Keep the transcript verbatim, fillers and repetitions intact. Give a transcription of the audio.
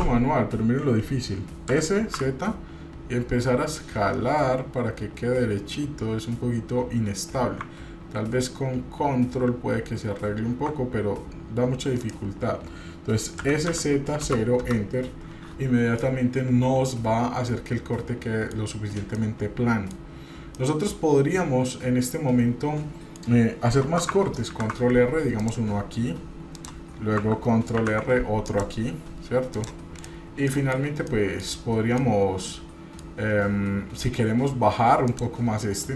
manual, pero miren lo difícil. S, Z y empezar a escalar para que quede derechito es un poquito inestable. Tal vez con control puede que se arregle un poco, pero da mucha dificultad. Entonces S Z cero, enter, inmediatamente nos va a hacer que el corte quede lo suficientemente plano. Nosotros podríamos en este momento eh, hacer más cortes. Control R, digamos uno aquí, luego Control R, otro aquí, ¿cierto? Y finalmente pues podríamos, eh, si queremos bajar un poco más este,